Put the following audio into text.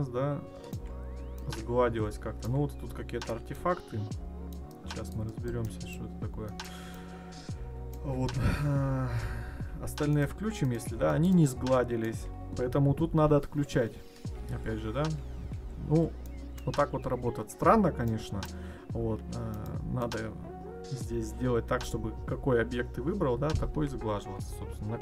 Да, сгладилось как-то. Ну вот тут какие-то артефакты. Сейчас мы разберемся, что это такое. Вот. Остальные включим, если да, они не сгладились. Поэтому тут надо отключать. Опять же, да. Ну, вот так вот работает. Странно, конечно. Вот. Надо здесь сделать так, чтобы какой объект ты выбрал, да, такой сглаживался, собственно.